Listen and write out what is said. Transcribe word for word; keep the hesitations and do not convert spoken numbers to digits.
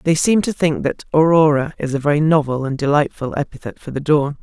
They seem to think that aurora is a very novel and delightful epithet for the dawn.